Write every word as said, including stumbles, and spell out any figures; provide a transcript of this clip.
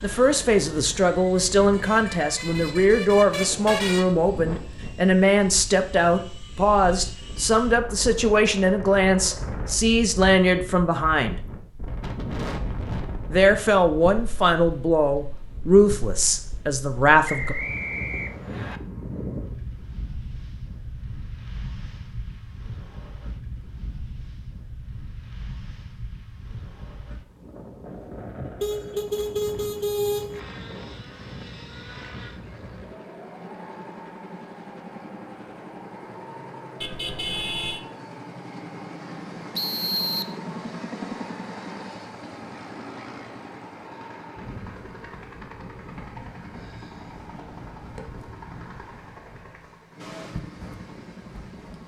The first phase of the struggle was still in contest when the rear door of the smoking room opened and a man stepped out, paused, summed up the situation in a glance, seized Lanyard from behind. There fell one final blow, ruthless as the wrath of God.